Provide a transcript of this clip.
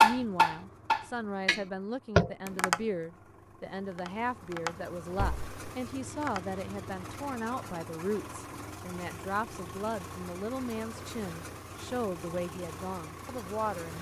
Meanwhile, Sunrise had been looking at the end of the beard, the end of the half-beard that was left, and he saw that it had been torn out by the roots, and that drops of blood from the little man's chin showed the way he had gone. A cup of water